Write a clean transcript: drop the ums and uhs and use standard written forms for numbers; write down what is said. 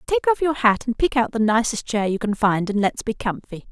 Take off your hat and pick out the nicest chair you can find and let's be comfy.